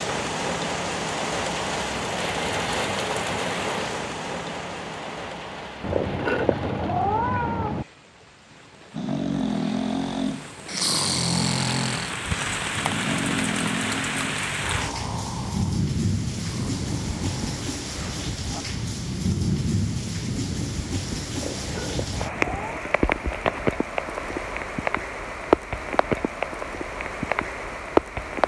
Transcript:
(no speech)